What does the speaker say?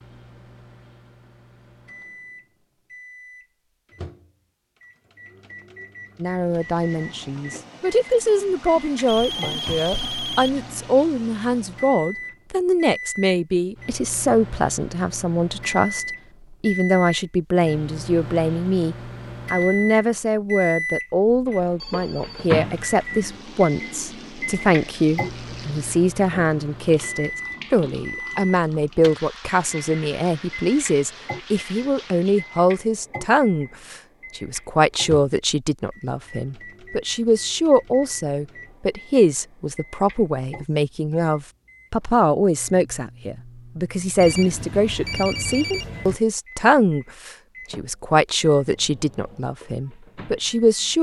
Narrower dimensions. But if this isn't the popping joint, my dear, and it's all in the hands of God, then the next may be. It is so pleasant to have someone to trust, even though I should be blamed as you are blaming me. I will never say a word that all the world might not hear, except this once, to thank you. And he seized her hand and kissed it. Surely a man may build what castles in the air he pleases, if he will only hold his tongue. She was quite sure that she did not love him, but she was sure also that his was the proper way of making love. Papa always smokes out here, because he says Mr. Groshut can't see him. Hold his tongue. She was quite sure that she did not love him, but she was sure